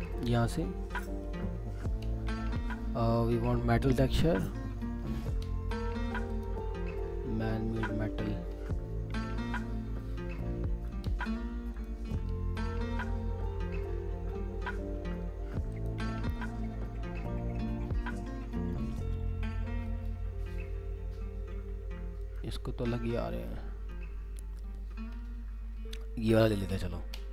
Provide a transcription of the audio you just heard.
यहाँ से we want metal texture, man made metal, इसको तो लग ही आ रहे हैं, ये वाला ले लेते हैं चलो।